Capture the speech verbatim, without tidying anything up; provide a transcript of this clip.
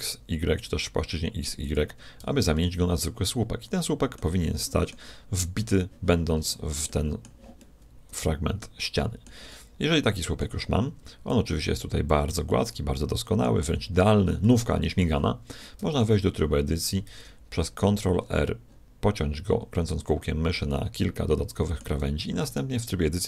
X Y, czy też w płaszczyźnie X Y, aby zamienić go na zwykły słupek. I ten słupek powinien stać wbity, będąc w ten fragment ściany. Jeżeli taki słupek już mam, on oczywiście jest tutaj bardzo gładki, bardzo doskonały, wręcz idealny, nówka, nie śmigana, można wejść do trybu edycji, przez kontrol R pociąć go, kręcąc kółkiem myszy na kilka dodatkowych krawędzi i następnie w trybie edycji